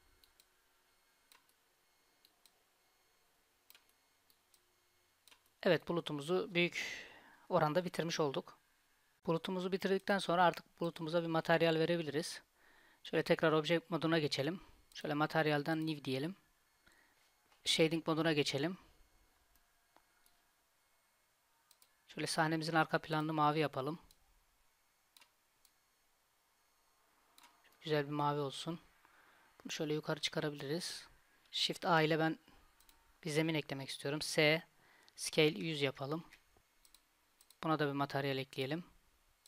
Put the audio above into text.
Evet, bulutumuzu büyük oranda bitirmiş olduk. Bulutumuzu bitirdikten sonra artık bulutumuza bir materyal verebiliriz. Şöyle tekrar Object moduna geçelim. Şöyle materyalden New diyelim. Shading moduna geçelim. Şöyle sahnemizin arka planını mavi yapalım. Güzel bir mavi olsun. Bunu şöyle yukarı çıkarabiliriz. Shift A ile ben bir zemin eklemek istiyorum. S, Scale 100 yapalım. Buna da bir materyal ekleyelim.